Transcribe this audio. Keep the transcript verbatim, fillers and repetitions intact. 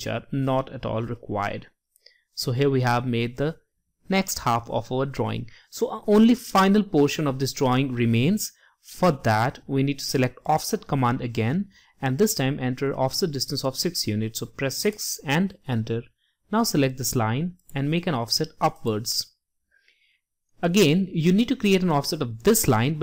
which are not at all required. So here we have made the next half of our drawing. So only final portion of this drawing remains. For that we need to select offset command again, and this time enter offset distance of six units. So press six and enter. Now select this line and make an offset upwards. Again, you need to create an offset of this line,